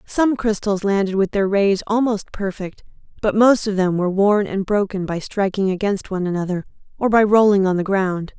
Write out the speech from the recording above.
Some crystals landed with their rays almost perfect, but most of them were worn and broken by striking against one another or by rolling on the ground.